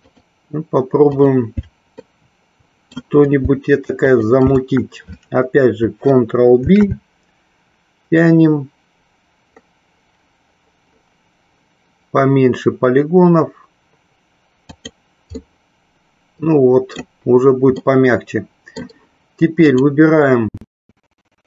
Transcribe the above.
Ну, попробуем что-нибудь этакое замутить. Опять же, Ctrl-B. Тянем. Поменьше полигонов. Ну вот, уже будет помягче. Теперь выбираем